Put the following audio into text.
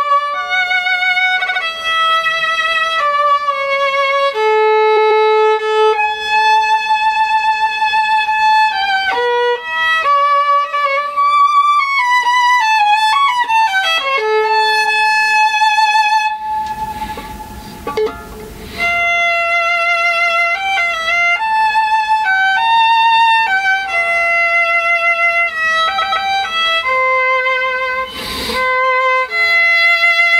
(no speech)